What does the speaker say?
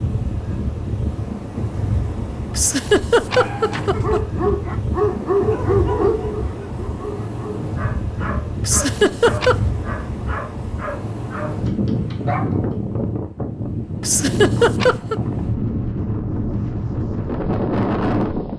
(no speech)